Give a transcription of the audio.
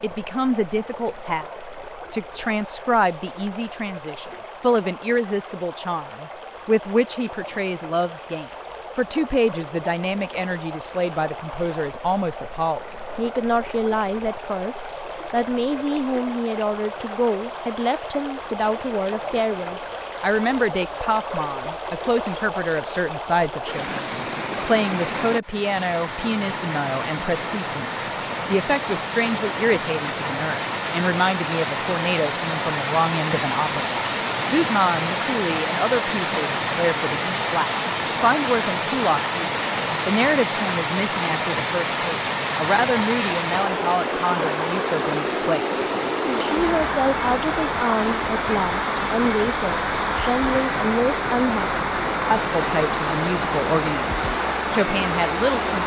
it becomes a difficult task to transcribe the easy transition, full of an irresistible charm, with which he portrays love's game. For 2 pages, the dynamic energy displayed by the composer is almost appalling. He could not realize at first that Maisie, whom he had ordered to go, had left him without a word of farewell. I remember de Kaufmann, a close interpreter of certain sides of Chopin, playing this coda piano, pianissimo, and prestissimo. The effect was strangely irritating to the nerve and reminded me of a tornado seen from the wrong end of an opera box. Gutmann, Mikuli, and other pieces declare for the E-flat. Farnsworth and Kullak either. The narrative tone is missing after the first page. A rather moody and melancholic pondering usurping its place. She herself out of his arms at last, and waiting, trembling and most unhappy. Classical types of the musical organism. Chopin had little to